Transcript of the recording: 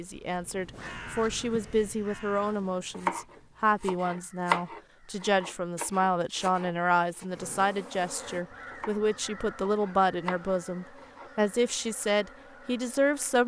Daisy answered, for she was busy with her own emotions, happy ones now, to judge from the smile that shone in her eyes and the decided gesture with which she put the little bud in her bosom, as if she said, "He deserves some